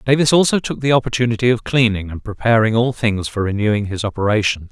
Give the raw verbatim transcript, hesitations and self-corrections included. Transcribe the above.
Davis also took the opportunity of cleaning and preparing all things for renewing his operation.